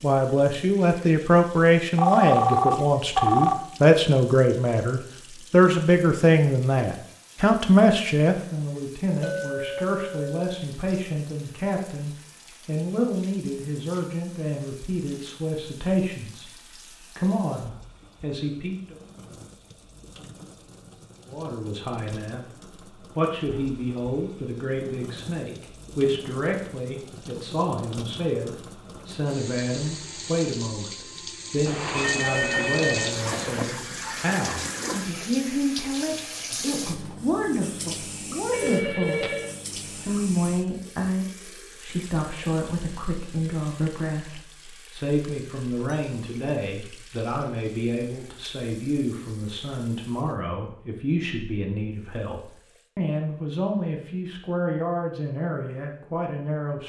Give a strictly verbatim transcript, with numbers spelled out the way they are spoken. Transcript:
Why, bless you, let the appropriation lag if it wants to. That's no great matter. There's a bigger thing than that. Count Timascheff and the lieutenant were scarcely less impatient than the captain, and little needed his urgent and repeated solicitations. Come on, as he peeped. The water was high enough. What should he behold but a great big snake, which directly it saw him said, Son of Adam, wait a moment. Then it came out of the well and said, How? Did you hear him tell it? It was wonderful, wonderful. Anyway, I... She stopped short with a quick indraw of her breath. Save me from the rain today, that I may be able to save you from the sun tomorrow, if you should be in need of help. And was only a few square yards in area, quite a narrow